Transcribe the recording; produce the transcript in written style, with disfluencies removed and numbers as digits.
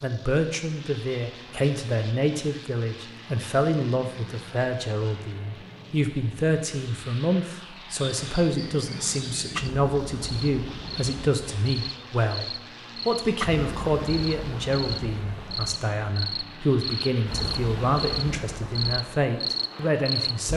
Then Bertram de Vere came to their native village and fell in love with the fair Geraldine. You've been 13 for a month, so I suppose it doesn't seem such a novelty to you as it does to me. Well, what became of Cordelia and Geraldine? Asked Diana, who was beginning to feel rather interested in their fate. Read anything so